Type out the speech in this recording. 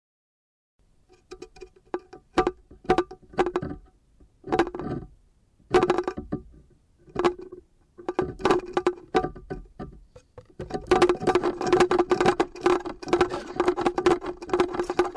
(no speech)